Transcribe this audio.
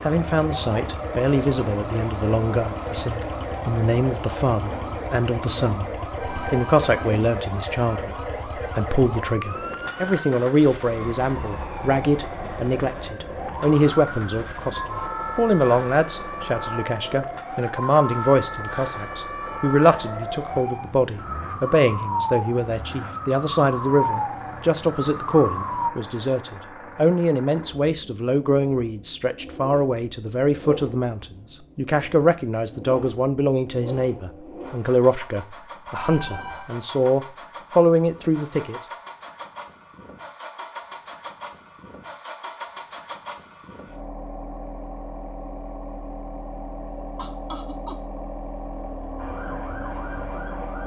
Having found the site, barely visible at the end of the long gun, he said, "In the name of the Father, and of the Son," in the Cossack way learnt in his childhood, and pulled the trigger. Everything on a real brave is ample, ragged, and neglected. Only his weapons are costly. "Haul him along, lads," shouted Lukashka, in a commanding voice to the Cossacks, who reluctantly took hold of the body, obeying him as though he were their chief. The other side of the river, just opposite the cordon, was deserted. Only an immense waste of low-growing reeds stretched far away to the very foot of the mountains. Lukashka recognized the dog as one belonging to his neighbour, Uncle Eroshka, the hunter, and saw, following it through the thicket,